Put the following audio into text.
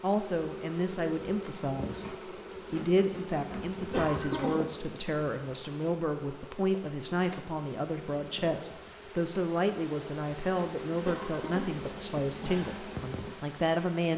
Also, and this I would emphasize, he did in fact emphasize his words to the terror of Mr. Milburgh with the point of his knife upon the other's broad chest, though so lightly was the knife held that Milburgh felt nothing but the slightest tingle, like that of a man